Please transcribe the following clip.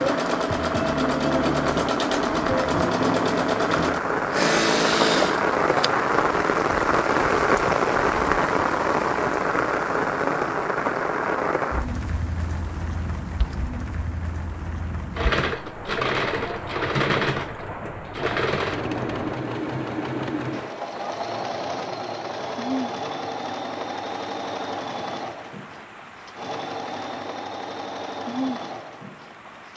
Oh.